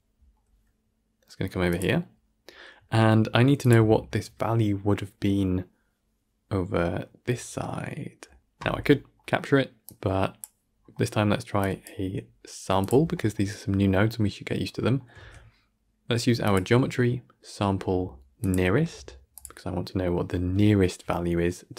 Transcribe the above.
It's going to come over here. And I need to know what this value would have been over this side. Now I could capture it, but this time let's try a sample because these are some new nodes and we should get used to them. Let's use our geometry sample nearest because I want to know what the nearest value is